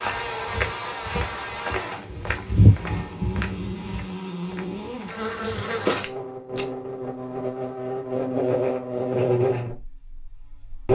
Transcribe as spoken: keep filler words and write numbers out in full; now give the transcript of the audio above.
(no speech)